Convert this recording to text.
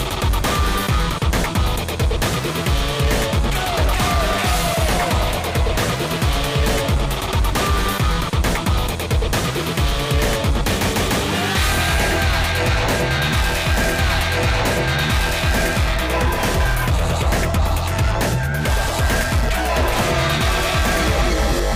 (no speech)